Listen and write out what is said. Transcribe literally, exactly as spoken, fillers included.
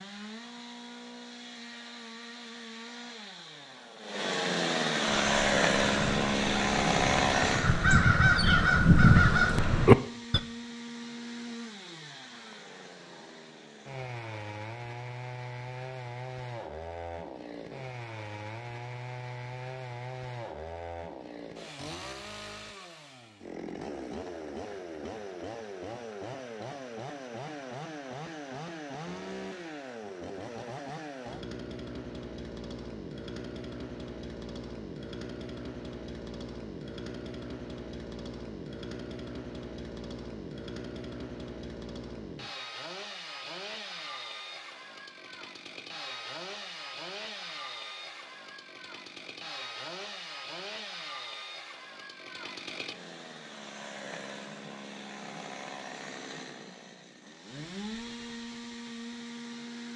(no speech)